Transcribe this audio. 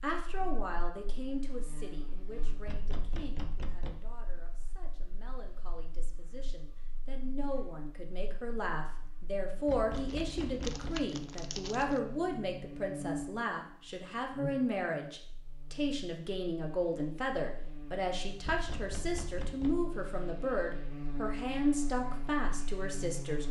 After a while they came to a city in which reigned a king who had a daughter of such a melancholy disposition that no one could make her laugh. Therefore he issued a decree that whoever would make the princess laugh should have her in marriage, tation of gaining a golden feather. But as she touched her sister to move her from the bird, her hand stuck fast to her sister's